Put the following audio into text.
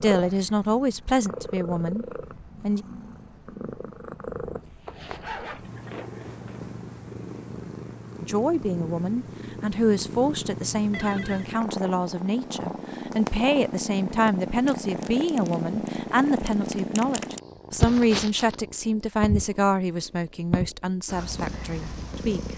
Still, it is not always pleasant to be a woman, and enjoy being a woman, and who is forced at the same time to encounter the laws of nature, and pay at the same time the penalty of being a woman and the penalty of knowledge. For some reason Shattuck seemed to find the cigar he was smoking most unsatisfactory. Speak.